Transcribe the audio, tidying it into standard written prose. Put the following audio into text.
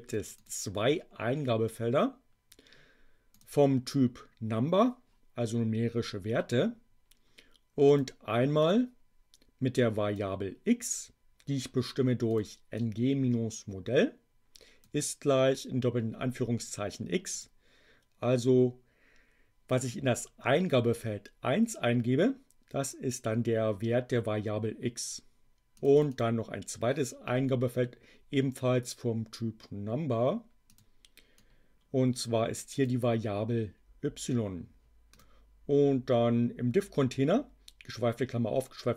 gibt es 2 Eingabefelder vom Typ Number, also numerische Werte, und einmal mit der Variable x, die ich bestimme durch ng-Modell, ist gleich in doppelten Anführungszeichen x. Also was ich in das Eingabefeld 1 eingebe, das ist dann der Wert der Variable x. Und dann noch ein zweites Eingabefeld, ebenfalls vom Typ Number. Und zwar ist hier die Variable y. Und dann im diff-Container, geschweifte Klammer auf, geschweifte